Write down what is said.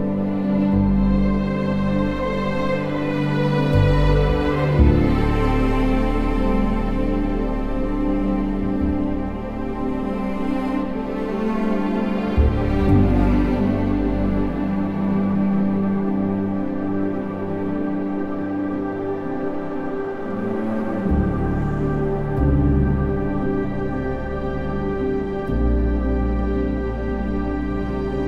(no speech)